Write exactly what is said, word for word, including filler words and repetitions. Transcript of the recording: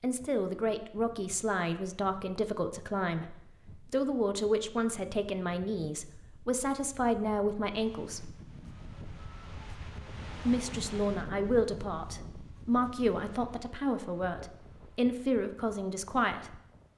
and still the great rocky slide was dark and difficult to climb, though the water which once had taken my knees was satisfied now with my ankles. Mistress Lorna, I will depart. Mark you, I thought that a powerful word, in fear of causing disquiet.